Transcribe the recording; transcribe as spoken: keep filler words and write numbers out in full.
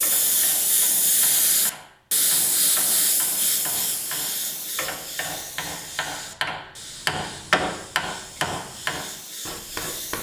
(no speech)